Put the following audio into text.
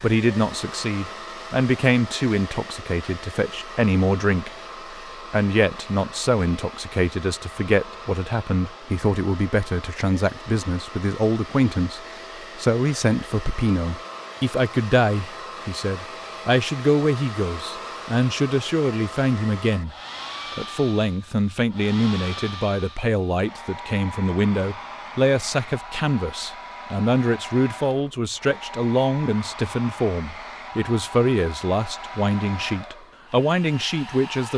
but he did not succeed, and became too intoxicated to fetch any more drink. And yet not so intoxicated as to forget what had happened. He thought it would be better to transact business with his old acquaintance, so he sent for Peppino. "If I could die," he said, "I should go where he goes, and should assuredly find him again." At full length, and faintly illuminated by the pale light that came from the window, lay a sack of canvas, and under its rude folds was stretched a long and stiffened form. It was Faria's last winding sheet. A winding sheet which, as the